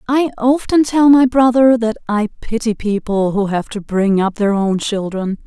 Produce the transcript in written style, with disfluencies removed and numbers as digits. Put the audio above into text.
I often tell my brother that I pity people who have to bring up their own children.